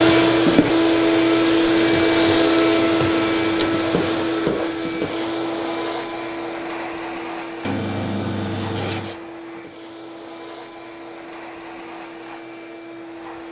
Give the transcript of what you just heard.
(no speech)